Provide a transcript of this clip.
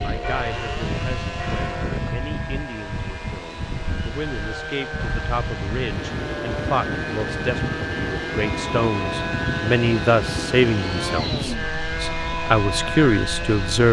My guide had been present when many Indians were killed. The women escaped to the top of the ridge and fought most desperately with great stones, many thus saving themselves. I was curious to observe